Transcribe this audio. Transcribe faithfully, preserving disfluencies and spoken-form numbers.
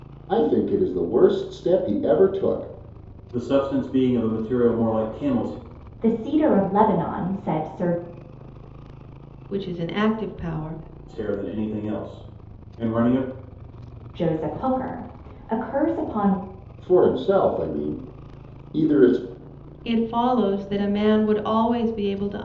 I think it is the worst step he ever took. The substance being of a material more like camel's. The cedar of Lebanon, said Sir, which is an active power, tear than anything else. And running it? Joseph Hooker, occurs upon... For himself, I mean. Either it's... It follows that a man would always be able to